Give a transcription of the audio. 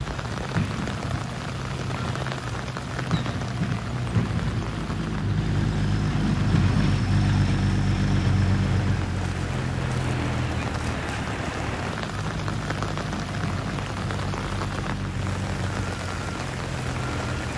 (no speech)